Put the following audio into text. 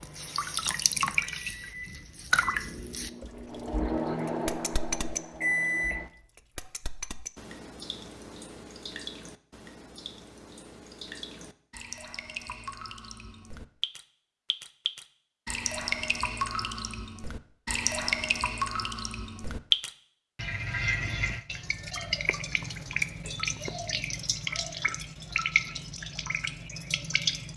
(no speech)